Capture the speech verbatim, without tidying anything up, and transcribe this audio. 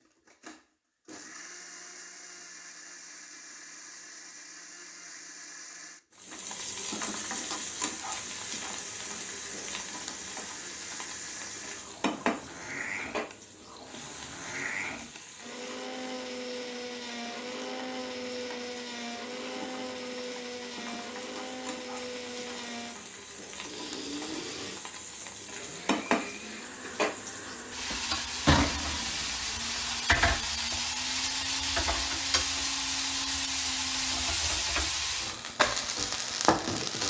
(no speech)